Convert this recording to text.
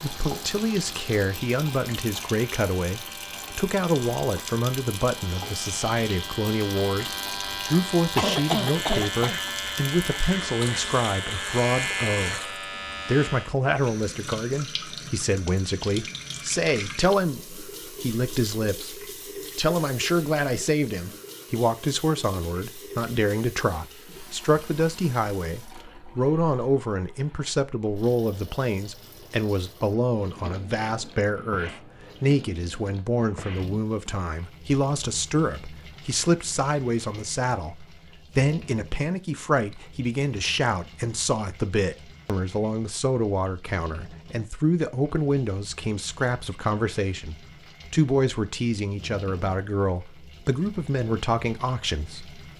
With punctilious care, he unbuttoned his gray cutaway, took out a wallet from under the button of the Society of Colonial Wars, drew forth a sheet of notepaper, and with a pencil inscribed a broad O. "There's my collateral, Mr. Cargan," he said whimsically. "Say, tell him..." He licked his lips. "Tell him I'm sure glad I saved him." He walked his horse onward, not daring to trot, struck the dusty highway, rode on over an imperceptible roll of the plains, and was alone on a vast bare earth, naked as when born from the womb of time. He lost a stirrup. He slipped sideways on the saddle. Then, in a panicky fright, he began to shout and saw at the bit. Along the soda water counter, and through the open windows came scraps of conversation. Two boys were teasing each other about a girl. A group of men were talking auctions.